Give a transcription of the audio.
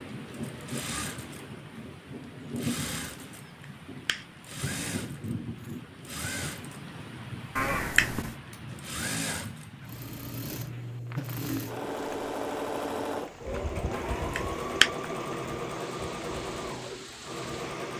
(no speech)